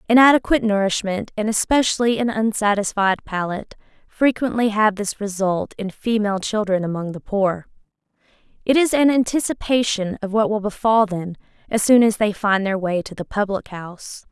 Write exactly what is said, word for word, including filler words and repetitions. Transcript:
Inadequate nourishment, and especially an unsatisfied palate, frequently have this result in female children among the poor. It is an anticipation of what will befall them as soon as they find their way to the public house.